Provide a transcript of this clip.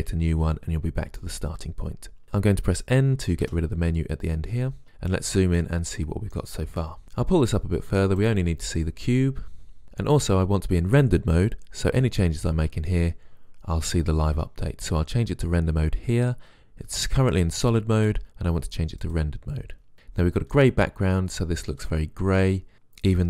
Get a new one and you'll be back to the starting point. I'm going to press N to get rid of the menu at the end here, and let's zoom in and see what we've got so far. I'll pull this up a bit further. We only need to see the cube, and also I want to be in rendered mode, so any changes I make in here I'll see the live update. So I'll change it to render mode here. It's currently in solid mode and I want to change it to rendered mode. Now we've got a grey background, so this looks very grey, even